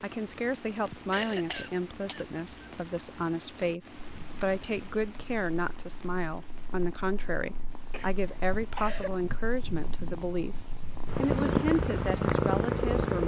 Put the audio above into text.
I can scarcely help smiling at the implicitness of this honest faith, but I take good care not to smile. On the contrary, I give every possible encouragement to the belief." And it was hinted that his relatives were